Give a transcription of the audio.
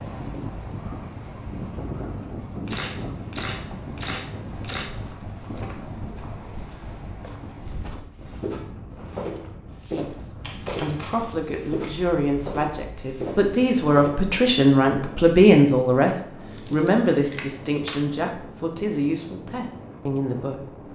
Profligate, luxuriance of adjectives, but these were of patrician rank, plebeians all the rest. Remember this distinction, Jack, for 'tis a useful test in the book.